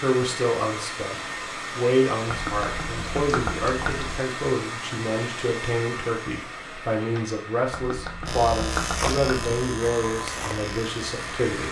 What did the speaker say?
was still unstuck, weighed on his heart, and toys of the Arctic tranquility she managed to obtain in Turkey by means of restless, plotting, and rather vainglorious and ambitious activity.